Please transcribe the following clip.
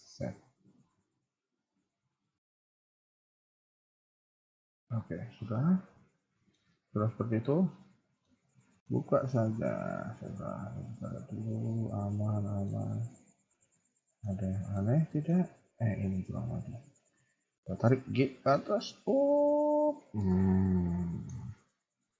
Set. Oke, sudah seperti itu. Buka saja. Buka dulu, aman. Ada yang aneh tidak? Ini kurang lagi. Kita tarik G ke atas.